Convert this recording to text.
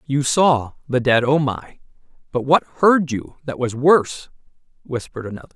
You saw the dead Omai, but what hurt you that was worse? Whispered another.